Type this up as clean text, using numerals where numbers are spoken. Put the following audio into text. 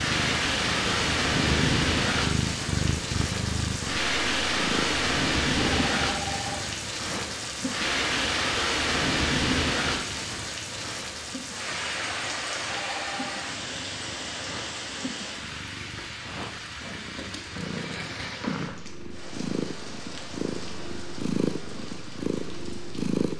(no speech)